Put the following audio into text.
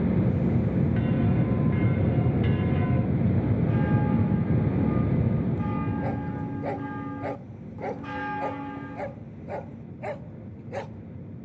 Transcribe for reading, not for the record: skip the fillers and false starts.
(no speech)